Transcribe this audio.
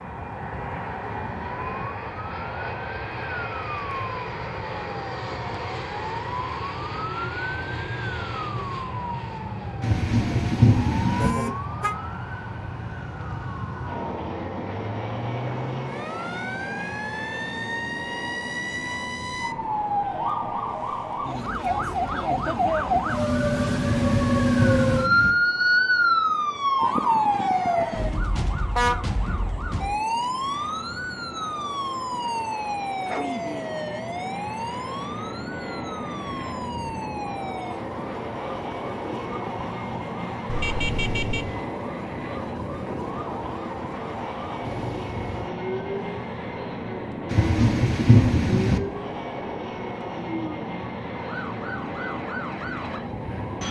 (no speech)